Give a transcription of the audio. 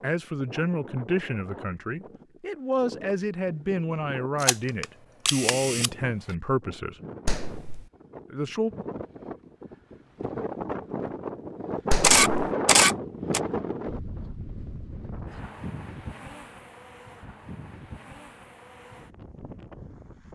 As for the general condition of the country, it was as it had been when I arrived in it, to all intents and purposes. The